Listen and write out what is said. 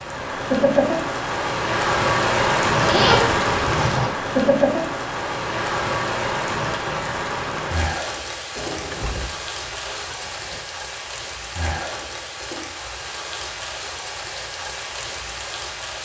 (no speech)